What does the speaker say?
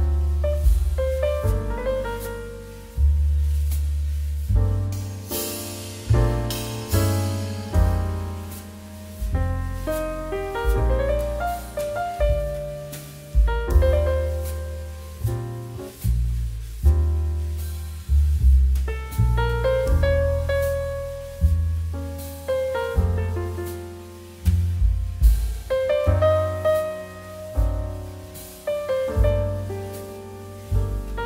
(no speech)